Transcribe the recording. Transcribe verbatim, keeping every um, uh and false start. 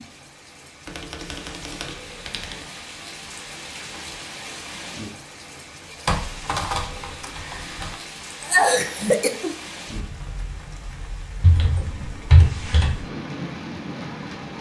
(no speech)